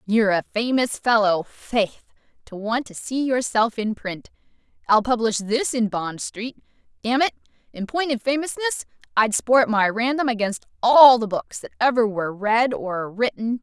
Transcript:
You're a famous fellow, faith, to want to see yourself in print. I'll publish this in Bond Street. Damn it, in point of famousness, I'd sport my random against all the books that ever were read or written